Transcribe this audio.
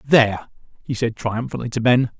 "There," he said triumphantly to Ben.